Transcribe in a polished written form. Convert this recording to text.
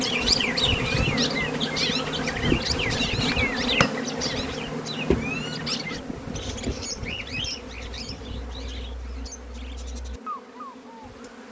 (no speech)